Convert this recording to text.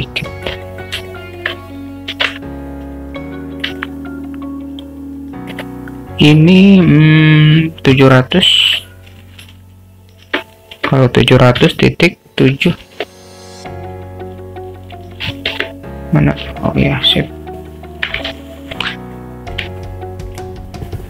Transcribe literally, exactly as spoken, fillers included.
Ini hmm, tujuh ratus. Kalau tujuh ratus titik tujuh mana? Oh ya, sip.